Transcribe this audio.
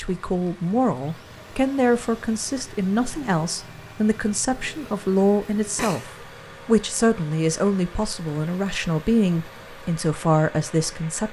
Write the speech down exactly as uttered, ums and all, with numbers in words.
which we call moral, can therefore consist in nothing else than the conception of law in itself, which certainly is only possible in a rational being, insofar as this conception